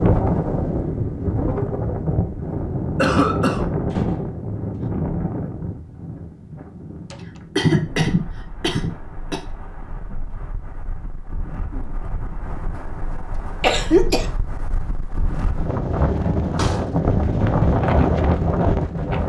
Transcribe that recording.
(no speech)